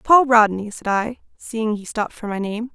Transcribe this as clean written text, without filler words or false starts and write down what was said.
"Paul Rodney," said I, seeing he stopped for my name.